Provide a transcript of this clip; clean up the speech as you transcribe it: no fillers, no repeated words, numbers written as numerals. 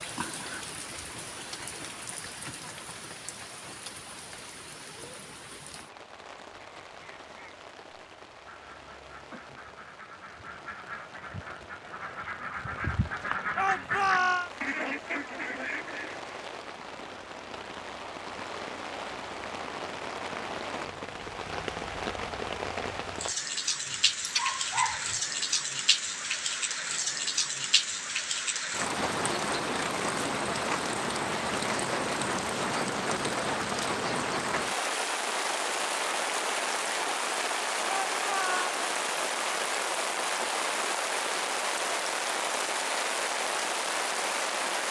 (no speech)